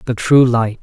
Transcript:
the true light.